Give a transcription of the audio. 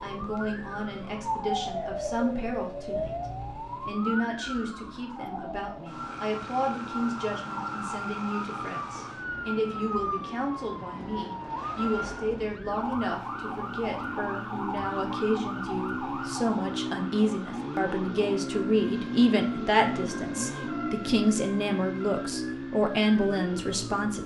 I'm going on an expedition of some peril tonight, and do not choose to keep them about me. I applaud the king's judgment in sending you to France, and if you will be counseled by me, you will stay there long enough to forget her who now occasions you so much uneasiness. Arbin gazed to read, even at that distance, the king's enamored looks, or Anne Boleyn's responsive